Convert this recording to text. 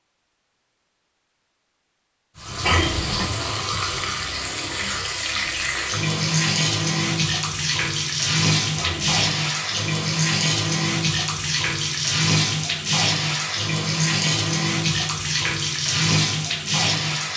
(no speech)